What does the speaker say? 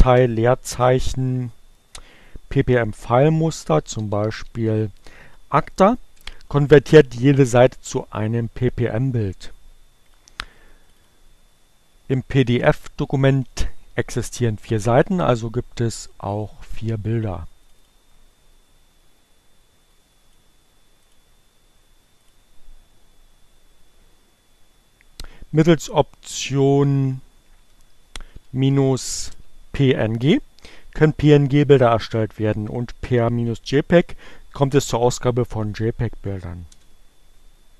Datei Leerzeichen ppm-File-Muster, zum Beispiel ACTA, konvertiert jede Seite zu einem ppm-Bild. Im PDF-Dokument existieren 4 Seiten, also gibt es auch 4 Bilder. Mittels Option -PNG können PNG-Bilder erstellt werden und per -JPEG kommt es zur Ausgabe von JPEG-Bildern.